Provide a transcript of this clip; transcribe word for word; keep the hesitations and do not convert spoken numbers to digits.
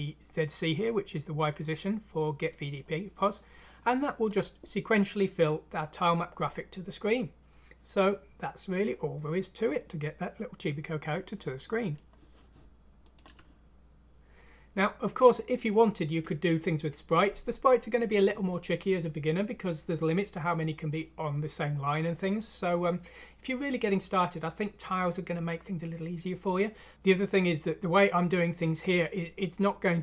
Z C here, which is the Y position for get V D P pos, and that will just sequentially fill that tilemap graphic to the screen. So that's really all there is to it to get that little Chibico character to the screen. Now, of course, if you wanted, you could do things with sprites. The sprites are going to be a little more tricky as a beginner because there's limits to how many can be on the same line and things. So um, if you're really getting started, I think tiles are going to make things a little easier for you. The other thing is that the way I'm doing things here, it, it's not going